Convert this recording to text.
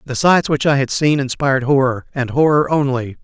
The sights which I had seen inspired horror, and horror only.